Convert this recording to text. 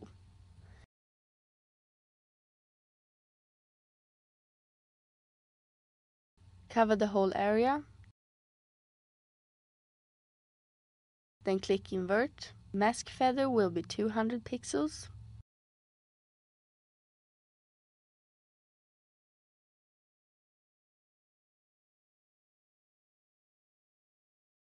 Cover the whole area. Then click Invert. Mask feather will be 200 pixels.